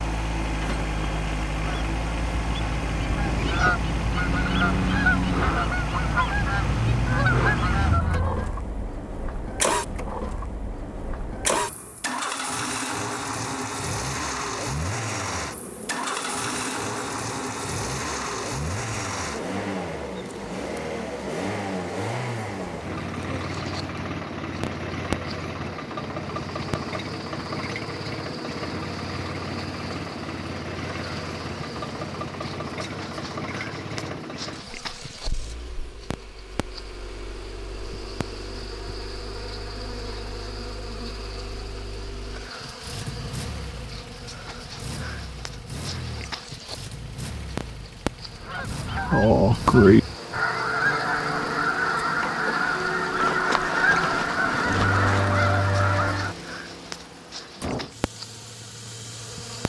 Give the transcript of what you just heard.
Oh, great.